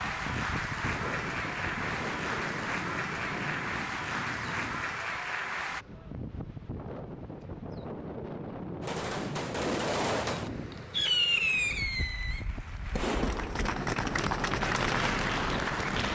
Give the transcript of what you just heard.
(no speech)